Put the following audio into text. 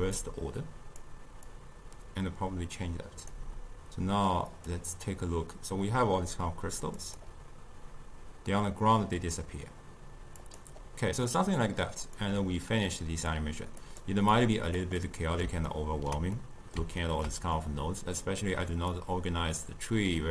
reverse the order and probably change that. So now let's take a look. So we have all these kind of crystals. They're on the ground, they disappear. Okay, so something like that, and then we finish this animation. It might be a little bit chaotic and overwhelming looking at all these kind of nodes, especially I do not organize the tree